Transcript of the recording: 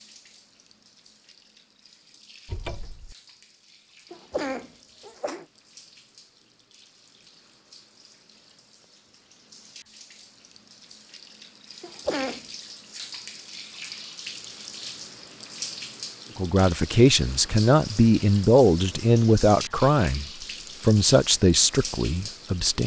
Gratifications cannot be indulged in without crime. From such they strictly abstain.